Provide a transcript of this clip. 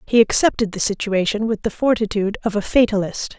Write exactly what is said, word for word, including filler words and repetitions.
He accepted the situation with the fortitude of a fatalist.